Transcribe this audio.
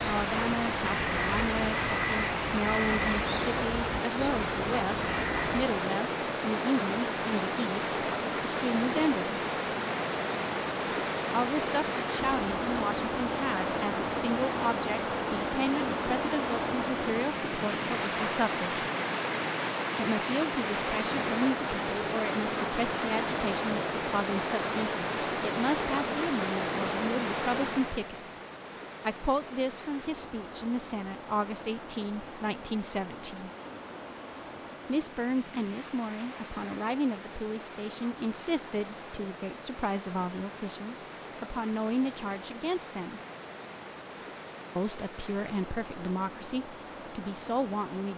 Alabama, South Carolina, Texas, Maryland, Mississippi, as well as the West, Middle West, New England, and the East, the stream was ended. All this suffrage shouting from Washington has, as its single object, the tenure of President Wilson's material support for equal suffrage. It must yield to this pressure from the people, or it must suppress the agitation that was causing such interest. It must pass the amendment or remove the troublesome pickets. I quote this from his speech in the Senate, August 18, 1917. Miss Burns and Miss Morey, upon arriving at the police station, insisted, to the great surprise of all the officials, upon knowing the charge against them. Boast of pure and perfect democracy, to be so wantonly